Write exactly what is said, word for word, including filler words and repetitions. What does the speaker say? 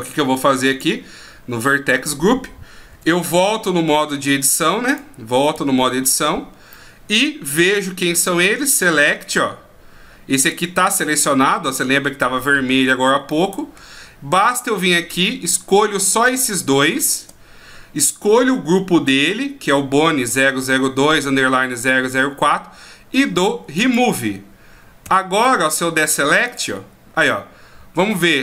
O que, que eu vou fazer aqui no Vertex Group? Eu volto no modo de edição, né? Volto no modo de edição e vejo quem são eles, select, ó. Esse aqui tá selecionado, ó. Você lembra que estava vermelho agora há pouco. Basta eu vir aqui, escolho só esses dois, escolho o grupo dele, que é o Boni zero zero dois underline zero zero quatro, e dou Remove. Agora, ó, se eu der Select, ó, aí ó, vamos ver,